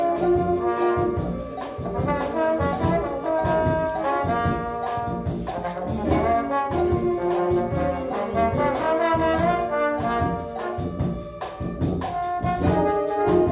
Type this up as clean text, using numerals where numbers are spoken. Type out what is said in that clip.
(no speech)